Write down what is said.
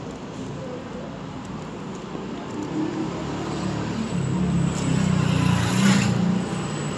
(no speech)